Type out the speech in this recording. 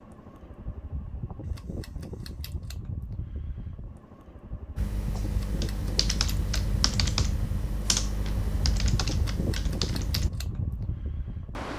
(no speech)